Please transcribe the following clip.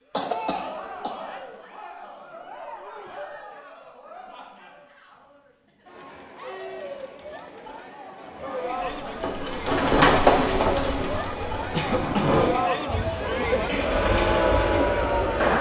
(no speech)